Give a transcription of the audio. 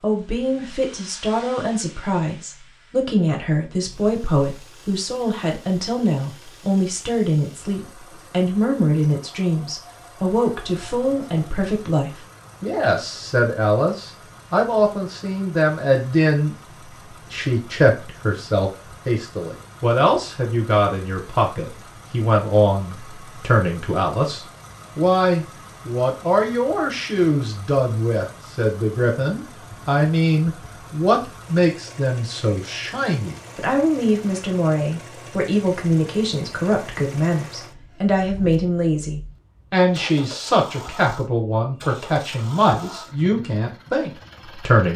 O being fit to startle and surprise, looking at her, this boy poet, whose soul had until now only stirred in its sleep and murmured in its dreams, awoke to full and perfect life. Yes, said Alice. I've often seen them at din. She checked herself hastily. What else have you got in your pocket? He went on, turning to Alice. Why, what are your shoes done with? Said the Gryphon. I mean, what makes them so shiny? But I will leave Mr. Moray, for evil communications corrupt good manners, and I have made him lazy. And she's such a capital one for catching mice, you can't think. Turning